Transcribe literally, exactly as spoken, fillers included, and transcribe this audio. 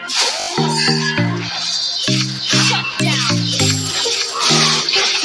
(no speech)